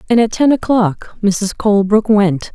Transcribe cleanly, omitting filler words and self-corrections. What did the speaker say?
And at 10 o'clock, Mrs. Colebrook went.